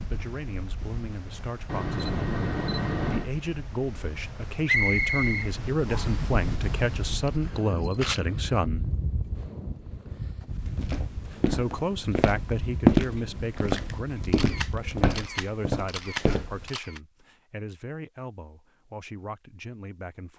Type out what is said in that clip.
the geraniums blooming in the starch boxes in the room, the aged goldfish occasionally turning his iridescent flank to catch a sudden glow of the setting sun. So close, in fact, that he could hear Miss Baker's grenadine brushing against the other side of the thick partition, at his very elbow, while she rocked gently back and